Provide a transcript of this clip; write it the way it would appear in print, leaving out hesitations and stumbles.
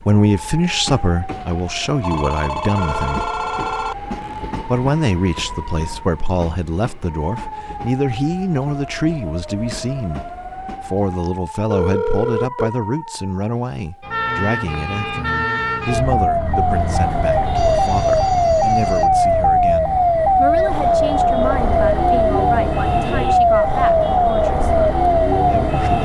When we have finished supper, I will show you what I have done with him." But when they reached the place where Paul had left the dwarf, neither he nor the tree was to be seen, for the little fellow had pulled it up by the roots and run away, dragging it after him. His mother, the prince, sent her back to her father. He never would see her again. Marilla had changed her mind about it being all right by the time she got back.